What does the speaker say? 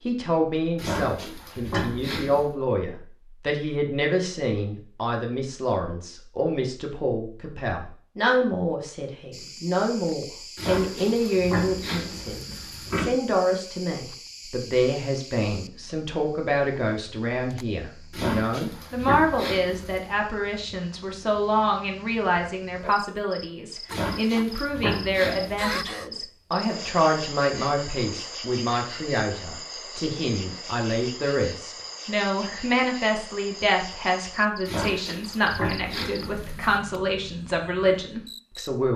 He told me himself, continued the old lawyer, that he had never seen either Miss Lawrence or Mr. Paul Capel. No more, said he, no more. And in a yearning accent, send Doris to me. But there has been some talk about a ghost around here, you know? The marvel is that apparitions were so long in realizing their possibilities, in improving their advantages. I have tried to make my peace with my Creator. To him I leave the rest. No, manifestly death has compensations not connected with the consolations of religion.